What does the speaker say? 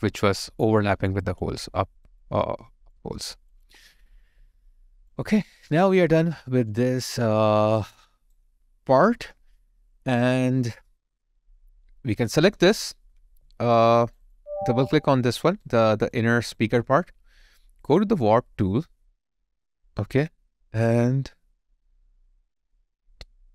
which was overlapping with the holes, holes. Okay, now we are done with this part, and we can select this, double click on this one, the inner speaker part, go to the warp tool, okay, and